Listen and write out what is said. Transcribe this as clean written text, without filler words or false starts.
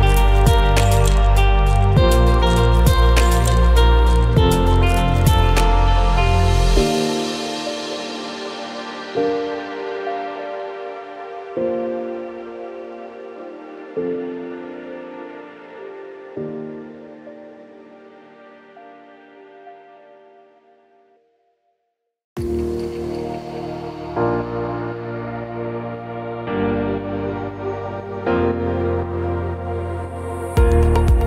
(no speech)